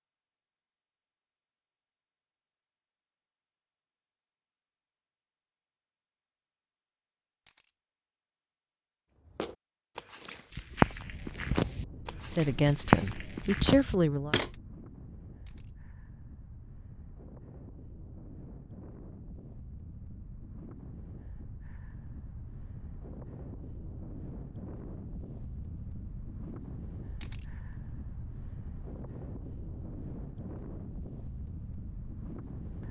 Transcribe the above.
Set against him. He cheerfully relied.